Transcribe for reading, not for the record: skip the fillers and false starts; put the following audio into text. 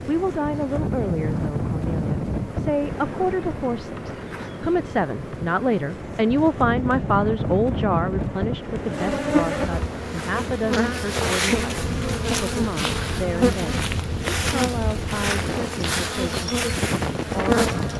We will dine a little earlier, though, Cornelia. Say 6:15. Come at 7, not later, and you will find my father's old jar replenished with the best broadcuts and half a dozen put them on, there and then. Carlyle's eyes certainly were taken.